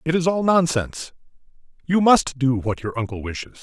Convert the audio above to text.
It is all nonsense. You must do what your uncle wishes.